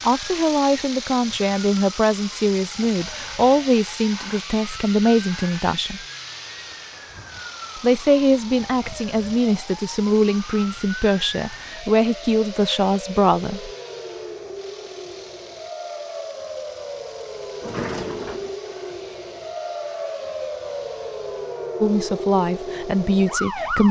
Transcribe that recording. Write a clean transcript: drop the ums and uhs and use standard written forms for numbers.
After her life in the country and in her present serious mood, all this seemed grotesque and amazing to Natásha. They say he has been acting as minister to some ruling prince in Persia, where he killed the Shah's brother. Fullness of life and beauty